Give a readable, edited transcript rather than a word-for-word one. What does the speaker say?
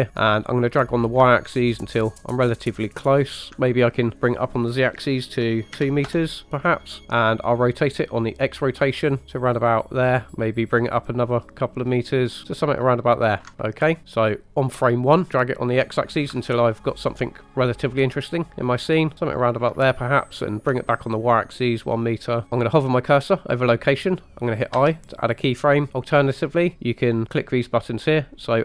and I'm going to drag on the y-axis until I'm relatively close. Maybe I can bring it up on the z-axis to 2 meters perhaps, and I'll rotate it on the x rotation to around about there. Maybe bring it up another couple of meters to something around about there. Okay, so on frame 1, drag it on the x-axis until I've got something relatively interesting in my scene, something around about there perhaps, and bring it back on the y-axis 1 meter. I'm going to hover my cursor over location. I'm going to hit I to add a keyframe. Alternatively, you can click these buttons here. So